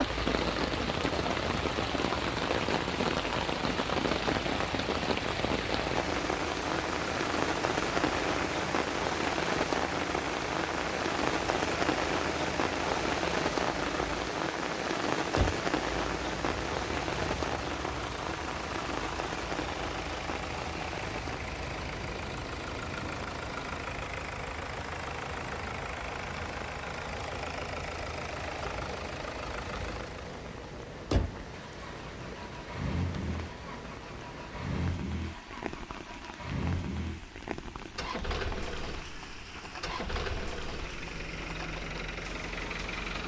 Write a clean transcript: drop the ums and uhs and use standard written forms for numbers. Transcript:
(no speech)